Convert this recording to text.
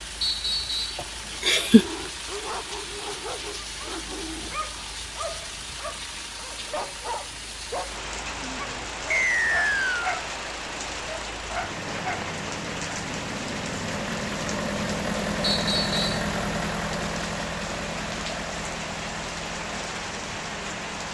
(no speech)